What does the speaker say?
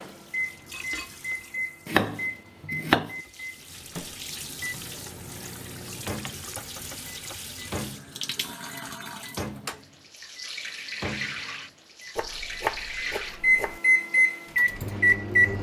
(no speech)